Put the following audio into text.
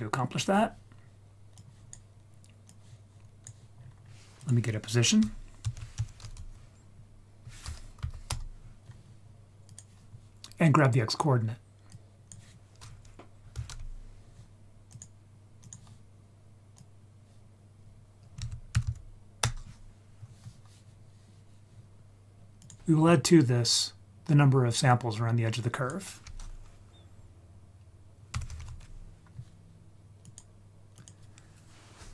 To accomplish that, let me get a position. And grab the x-coordinate. We will add to this the number of samples around the edge of the curve.